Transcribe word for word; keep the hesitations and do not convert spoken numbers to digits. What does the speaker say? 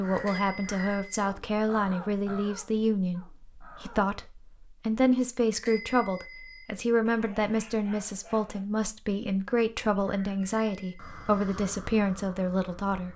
What will happen to her if South Carolina really leaves the Union?" he thought, and then his face grew troubled as he remembered that Mister and Missus Fulton must be in great trouble and anxiety over the disappearance of their little daughter.